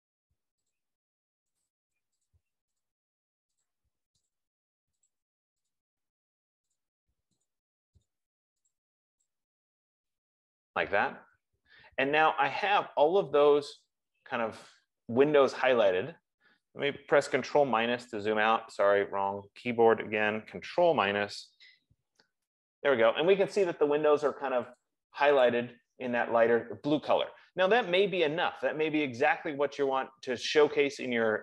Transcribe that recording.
Like that. And now I have all of those kind of windows highlighted. Let me press Control minus to zoom out. Sorry, wrong keyboard again. Control minus. There we go. And we can see that the windows are kind of highlighted in that lighter blue color. Now that may be enough. That may be exactly what you want to showcase in your